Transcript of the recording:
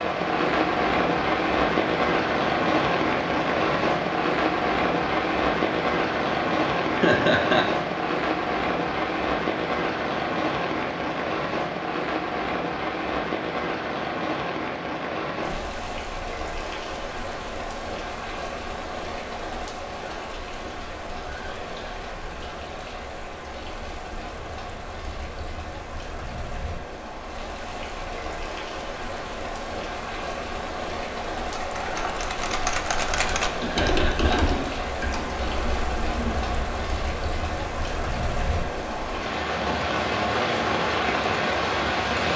(no speech)